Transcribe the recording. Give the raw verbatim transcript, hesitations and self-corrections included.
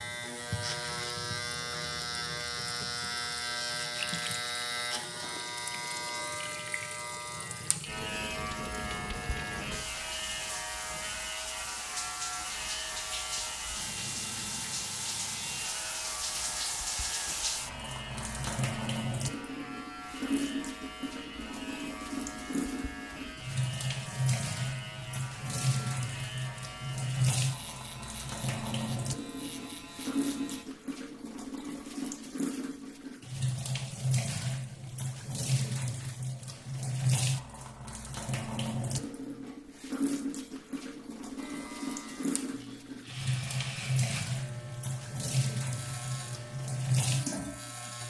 (no speech)